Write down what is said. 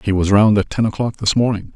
He was round at 10 o'clock this morning.